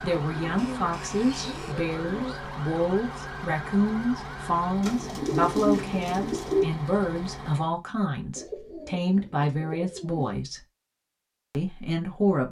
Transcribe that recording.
There were young foxes, bears, wolves, raccoons, fawns, buffalo calves, and birds of all kinds, tamed by various boys. And horrible.